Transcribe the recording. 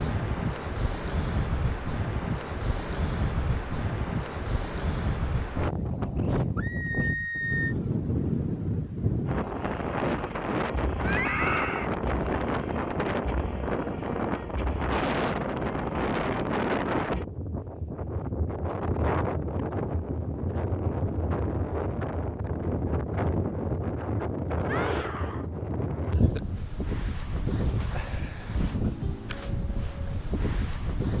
(no speech)